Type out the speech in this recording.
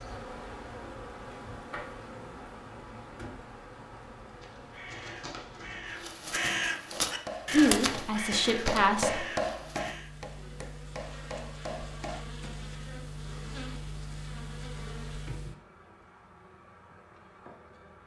As the ship passed.